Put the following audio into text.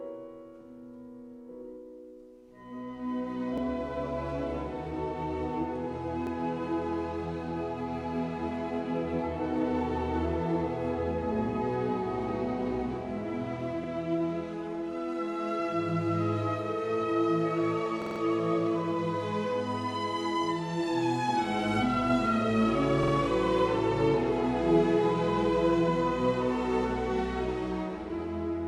(no speech)